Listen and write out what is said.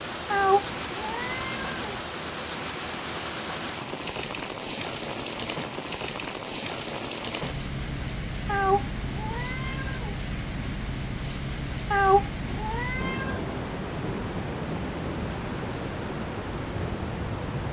Ow. Ow. Ow.